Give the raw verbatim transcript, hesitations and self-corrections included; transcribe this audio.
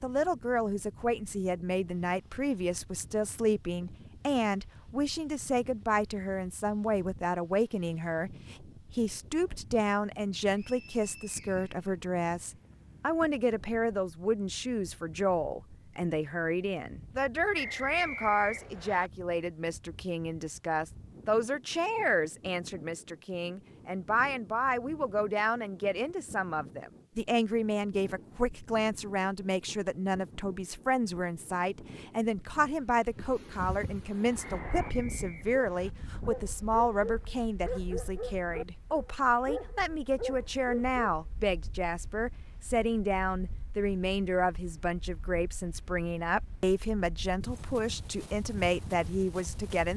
The little girl whose acquaintance he had made the night previous was still sleeping, and, wishing to say goodbye to her in some way without awakening her, he stooped down and gently kissed the skirt of her dress. "I want to get a pair of those wooden shoes for Joel," and they hurried in. "The dirty tram cars," ejaculated Mister King in disgust. "Those are chairs," answered Mister King, "and by and by we will go down and get into some of them." The angry man gave a quick glance around to make sure that none of Toby's friends were in sight, and then caught him by the coat collar and commenced to whip him severely with the small rubber cane that he usually carried. "Oh, Polly, let me get you a chair now," begged Jasper, setting down the remainder of his bunch of grapes and springing up. Gave him a gentle push to intimate that he was to get in